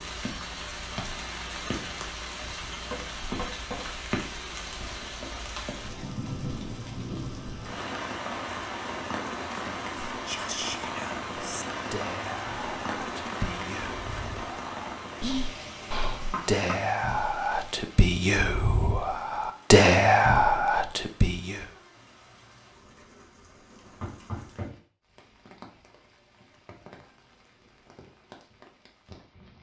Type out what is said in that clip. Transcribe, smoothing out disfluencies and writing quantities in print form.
Dare to be you. Dare to be you.